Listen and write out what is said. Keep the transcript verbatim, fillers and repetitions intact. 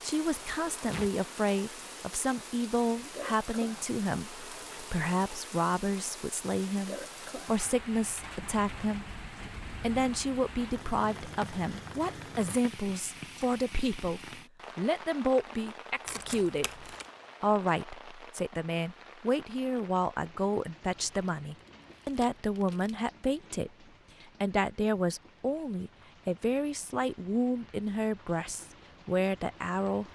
She was constantly afraid of some evil happening to him. Perhaps robbers would slay him, or sickness attack him, and then she would be deprived of him. What examples for the people! Let them both be executed. All right, said the man. Wait here while I go and fetch the money. And that the woman had fainted, and that there was only a very slight wound in her breast where the arrow